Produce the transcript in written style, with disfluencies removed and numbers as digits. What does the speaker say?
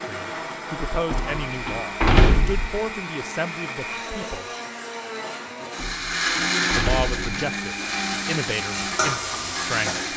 who proposed any new law, stood forth in the assembly of the people. The law was rejected. The innovator was instantly strangled.